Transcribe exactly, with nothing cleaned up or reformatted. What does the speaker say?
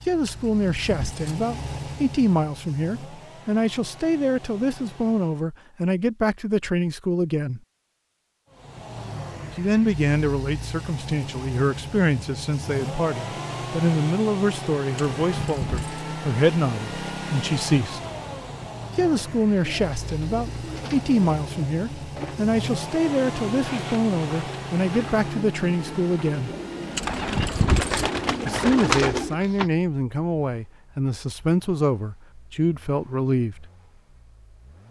She has a school near Chastain, about eighteen miles from here, and I shall stay there till this is blown over and I get back to the training school again. She then began to relate circumstantially her experiences since they had parted, but in the middle of her story her voice faltered, her head nodded, and she ceased. She has a school near Chastain, about eighteen miles from here, and I shall stay there till this is blown over and I get back to the training school again. As soon as they had signed their names and come away, and the suspense was over, Jude felt relieved.